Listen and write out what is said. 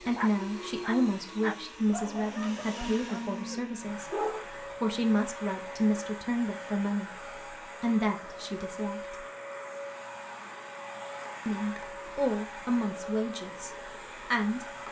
and now she almost wished Mrs. Redmond had paid her for her services, for she must write to Mr. Turnbull for money, and that she disliked. Or a month's wages, and